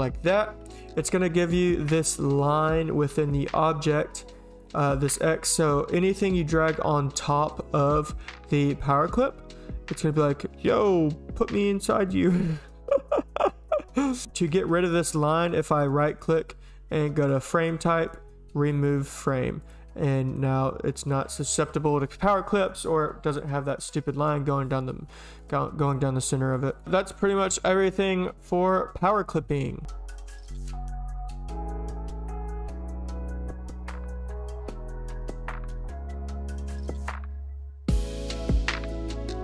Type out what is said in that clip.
like that. It's going to give you this line within the object, this X. So anything you drag on top of the power clip, it's going to be like, yo, put me inside you. To get rid of this line, if I right click and go to frame type, remove frame, and now it's not susceptible to power clips, or it doesn't have that stupid line going down the center of it. That's pretty much everything for power clipping.